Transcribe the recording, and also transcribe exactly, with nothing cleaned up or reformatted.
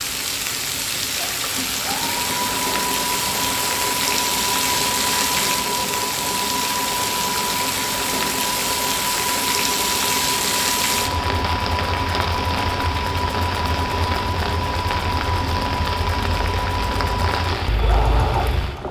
(no speech)